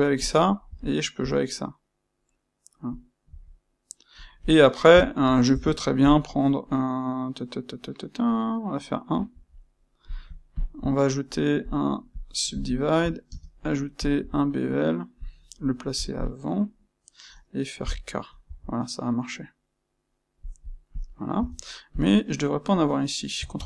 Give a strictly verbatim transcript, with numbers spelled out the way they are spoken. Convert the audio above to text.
avec ça, et je peux jouer avec ça. Voilà. Et après, euh, je peux très bien prendre un... On va faire un. On va ajouter un subdivide, ajouter un B E L, le placer avant, et faire K. Voilà, ça va marcher. Voilà. Mais je devrais pas en avoir ici.